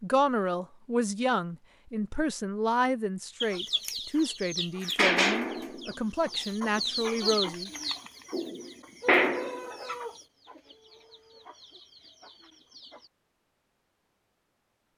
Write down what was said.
Goneril was young, in person lithe and straight, too straight indeed for a woman, a complexion naturally rosy.